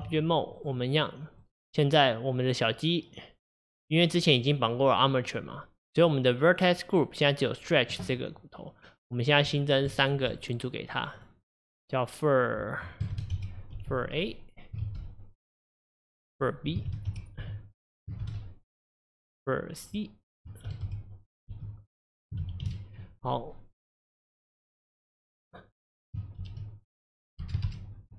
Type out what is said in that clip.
Object Mode 我们一样，现在我们的小鸡，因为之前已经绑过了 Armature 嘛，所以我们的 Vertex Group 现在只有 Stretch 这个骨头。我们现在新增3个群组给它，叫 Fur A、Fur B、Fur C。好。